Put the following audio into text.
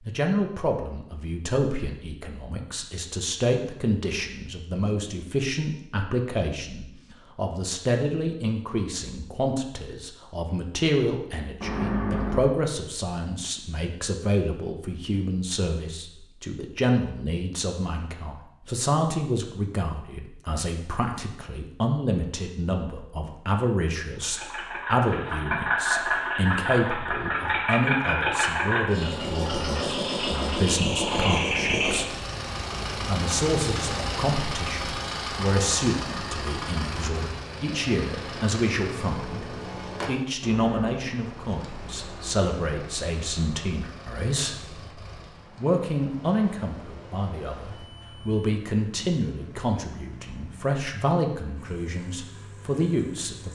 The general problem of utopian economics is to state the conditions of the most efficient application of the steadily increasing quantities of material energy the progress of science makes available for human service to the general needs of mankind. Society was regarded as a practically unlimited number of avaricious adult units incapable of any other subordinate orders than business partnerships, and the sources of competition were assumed to be inexorable. Each year, as we shall find, each denomination of coins celebrates a centenaries. Working unencumbered by the other will be continually contributing fresh valid conclusions for the use of the